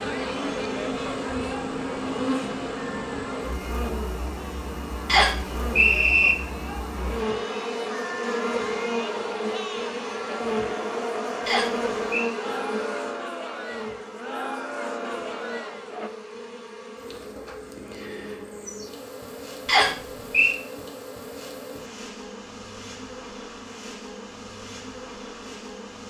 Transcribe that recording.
(no speech)